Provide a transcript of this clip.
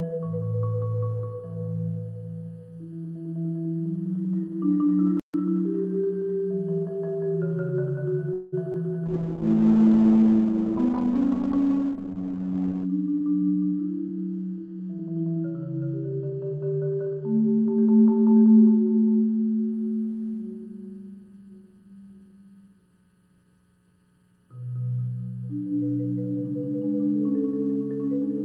(no speech)